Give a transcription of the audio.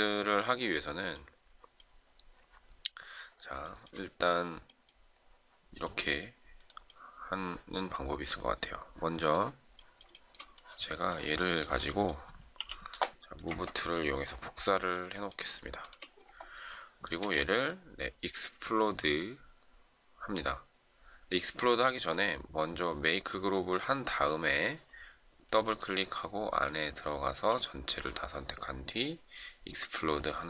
를 하기 위해서는 자 일단 이렇게 하는 방법이 있을 것 같아요. 먼저 제가 얘를 가지고 move 툴을 이용해서 복사를 해 놓겠습니다. 그리고 얘를 explode 합니다. explode 하기 전에 먼저 make group를 한 다음에 더블 클릭하고 안에 들어가서 전체를 다 선택한 뒤 explode 하는